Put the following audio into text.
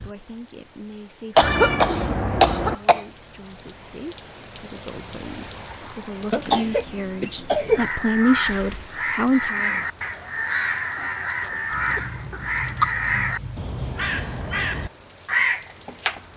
So I think it may safely avoid George's stays for the gold plane with a look in the carriage that plainly showed how entirely